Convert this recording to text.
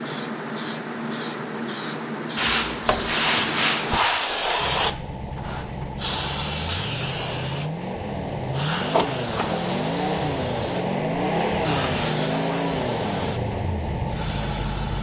(no speech)